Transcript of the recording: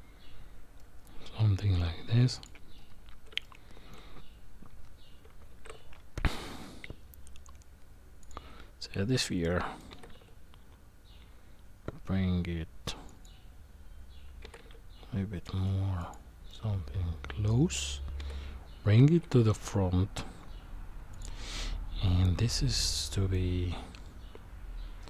Something like this. Set the sphere. Bring it a bit more, something close. Bring it to the front. And this is to be